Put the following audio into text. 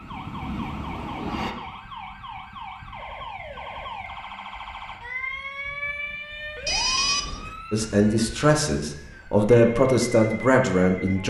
And distresses of their Protestant brethren in